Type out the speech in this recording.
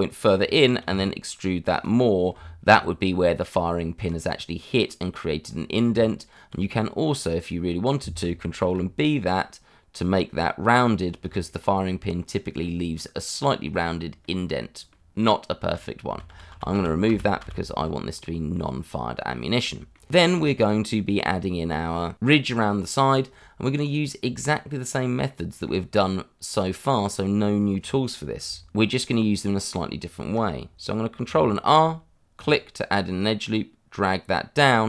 point further in and then extrude that more, that would be where the firing pin has actually hit and created an indent. And you can also, if you really wanted to, Control and B that to make that rounded, because the firing pin typically leaves a slightly rounded indent, not a perfect one. I'm going to remove that because I want this to be non-fired ammunition. Then we're going to be adding in our ridge around the side, and we're going to use exactly the same methods that we've done so far, so no new tools for this. We're just going to use them in a slightly different way. So I'm going to Control and R, click to add in an edge loop, drag that down,